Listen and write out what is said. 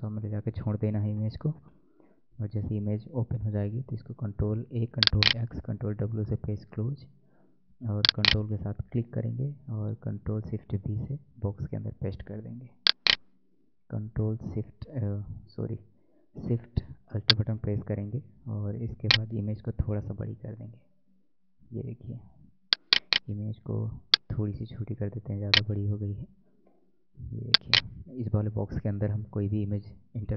तो हमें ले जाके छोड़ देना है इमेज को। और जैसे इमेज ओपन हो जाएगी तो इसको Ctrl A, Ctrl X, Ctrl W से पेज क्लोज और कंट्रोल के साथ क्लिक करेंगे और Ctrl Shift V से बॉक्स के अंदर पेस्ट कर देंगे। Shift Alt बटन प्रेस करेंगे और इसके बाद इमेज को थोड़ा सा बड़ी कर देंगे। ये देखिए इमेज को थोड़ी सी छोटी कर देते हैं, ज़्यादा बड़ी हो गई है। ये देखिए इस वाले बॉक्स के अंदर हम कोई भी इमेज इंटर